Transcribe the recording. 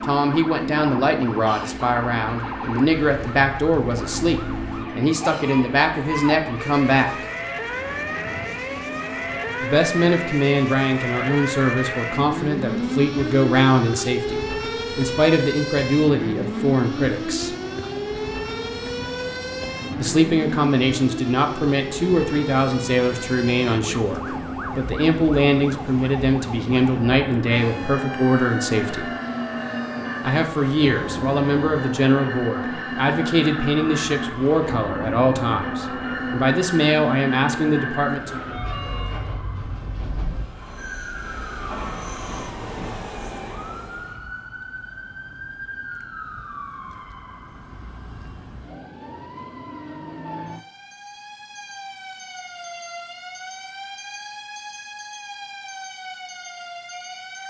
Tom, he went down the lightning rod to spy around, and the nigger at the back door was asleep, and he stuck it in the back of his neck and come back. The best men of command rank in our own service were confident that the fleet would go round in safety, in spite of the incredulity of foreign critics. The sleeping accommodations did not permit 2,000 or 3,000 sailors to remain on shore, but the ample landings permitted them to be handled night and day with perfect order and safety. I have for years, while a member of the General Board, advocated painting the ship's war color at all times. And by this mail, I am asking the department to...